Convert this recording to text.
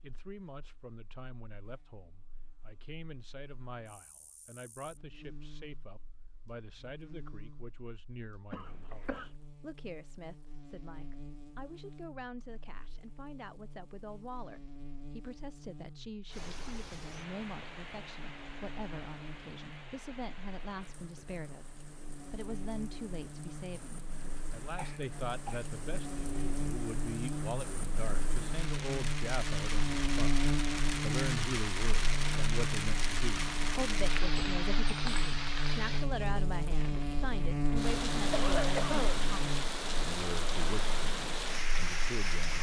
In 3 months from the time when I left home, I came in sight of my isle, and I brought the ship safe up by the side of the creek, which was near my own house. "Look here, Smith," said Mike. "I wish you'd go round to the cache and find out what's up with old Waller." He protested that she should receive from him no mark of affection, whatever on the occasion. This event had at last been despaired of, but it was then too late to be saving. At last they thought that the best thing to do would be, while it was dark, to send old Jaff out on his farm to learn who they were and what they meant to do. Old Vic looked at me as if he could eat me, snapped the letter out of my hand, signed it, and waved his hand at the door.